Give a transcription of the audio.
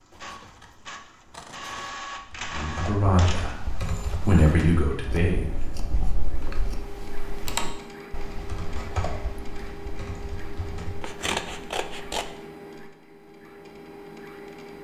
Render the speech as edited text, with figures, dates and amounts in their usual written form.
Raja, whenever you go to bathe.